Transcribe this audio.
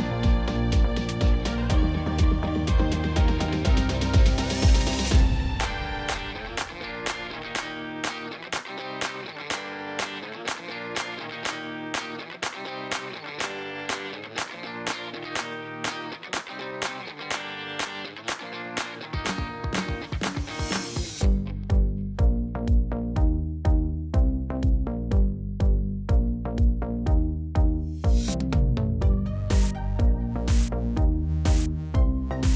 (no speech)